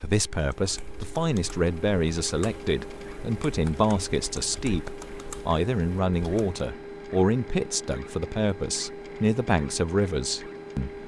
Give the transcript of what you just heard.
For this purpose, the finest red berries are selected and put in baskets to steep, either in running water or in pits dug for the purpose, near the banks of rivers.